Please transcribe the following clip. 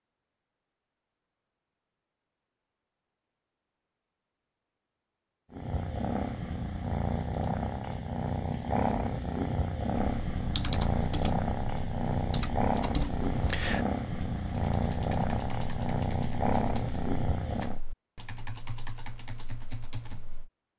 (no speech)